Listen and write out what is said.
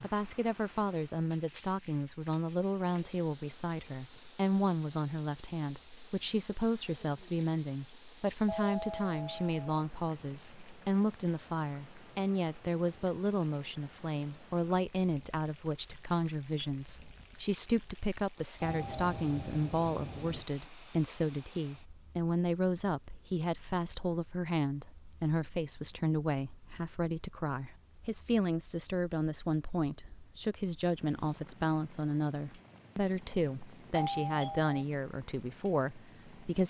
A basket of her father's unmended stockings was on the little round table beside her, and one was on her left hand, which she supposed herself to be mending. But from time to time she made long pauses, and looked in the fire, and yet there was but little motion of flame, or light in it out of which to conjure visions. She stooped to pick up the scattered stockings and ball of worsted, and so did he; and when they rose up, he had fast hold of her hand, and her face was turned away, half ready to cry. His feelings, disturbed on this one point, shook his judgment off its balance on another. Better, too, than she had done a year or two before, because